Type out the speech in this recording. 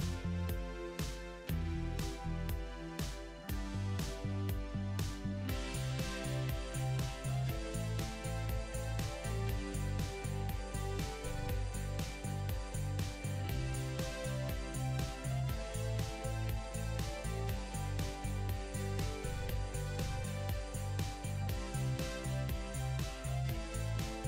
(no speech)